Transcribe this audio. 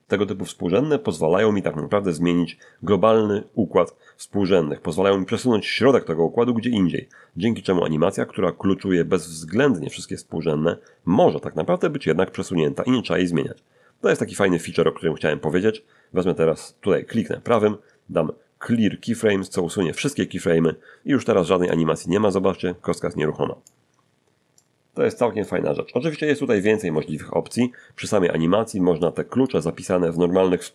tego typu współrzędne pozwalają mi tak naprawdę zmienić globalny układ współrzędnych. Pozwalają mi przesunąć środek tego układu gdzie indziej. Dzięki czemu animacja, która kluczuje bezwzględnie wszystkie współrzędne, może tak naprawdę być jednak przesunięta i nie trzeba jej zmieniać. To jest taki fajny feature, o którym chciałem powiedzieć. Wezmę teraz tutaj, kliknę prawym, dam Clear Keyframes, co usunie wszystkie keyframe'y i już teraz żadnej animacji nie ma. Zobaczcie, kostka jest nieruchoma. To jest całkiem fajna rzecz. Oczywiście jest tutaj więcej możliwych opcji. Przy samej animacji można te klucze zapisane w normalnych